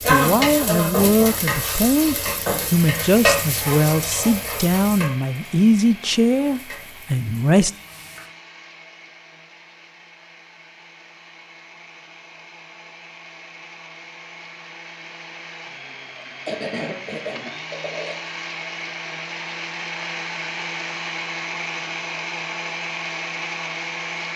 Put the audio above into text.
While I work at the point, you may just as well sit down in my easy chair and rest.